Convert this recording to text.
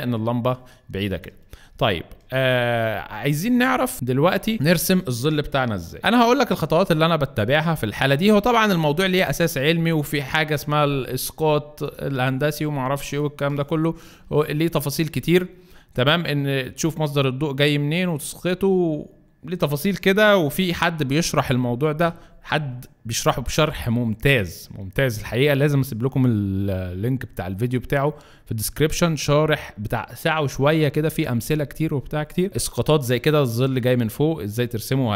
ان اللمبه بعيده كده. طيب عايزين نعرف دلوقتي نرسم الظل بتاعنا ازاي. انا هقول لك الخطوات اللي انا بتبعها في الحاله دي. هو طبعا الموضوع ليه اساس علمي وفي حاجه اسمها الاسقاط الهندسي وما اعرفش ايه والكلام ده كله، ليه تفاصيل كتير. تمام، ان تشوف مصدر الضوء جاي منين وتسقطه، ليه تفاصيل كده. وفي حد بيشرح الموضوع ده، حد بيشرحه بشرح ممتاز الحقيقه. لازم اسيب لكم اللينك بتاع الفيديو بتاعه في الديسكريبشن، شارح بتاع ساعه وشويه كده، في امثله كتير وبتاع كتير، اسقاطات زي كده، الظل جاي من فوق ازاي ترسمه